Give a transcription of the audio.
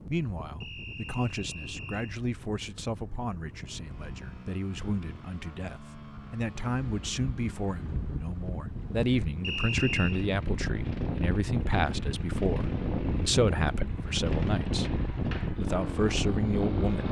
Meanwhile, the consciousness gradually forced itself upon Richard St. Ledger that he was wounded unto death, and that time would soon be for him no more. That evening, the prince returned to the apple tree, and everything passed as before, and so it happened for several nights, without first serving the old woman